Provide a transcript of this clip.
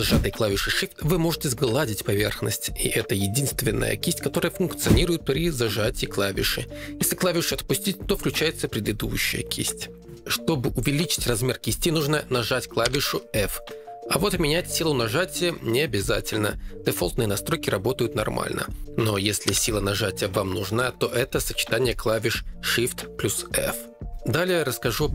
Сжатой клавишей Shift вы можете сгладить поверхность, и это единственная кисть, которая функционирует при зажатии клавиши. Если клавишу отпустить, то включается предыдущая кисть. Чтобы увеличить размер кисти, нужно нажать клавишу F. А вот менять силу нажатия не обязательно. Дефолтные настройки работают нормально. Но если сила нажатия вам нужна, то это сочетание клавиш Shift плюс F. Далее расскажу